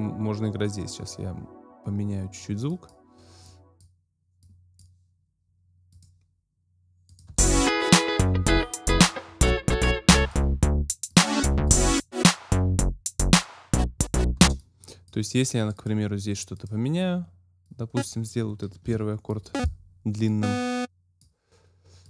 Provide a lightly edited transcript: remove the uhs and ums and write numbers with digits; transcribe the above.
можно играть здесь. Сейчас я поменяю чуть-чуть звук. То есть, если я, к примеру, здесь что-то поменяю, допустим, сделаю вот этот первый аккорд длинным,